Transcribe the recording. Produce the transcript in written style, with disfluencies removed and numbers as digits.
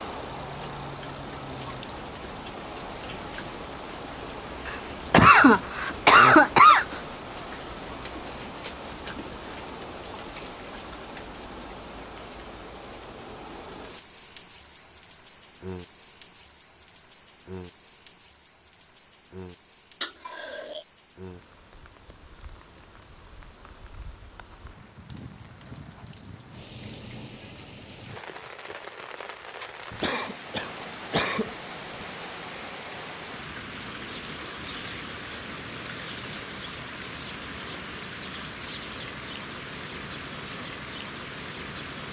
(no speech)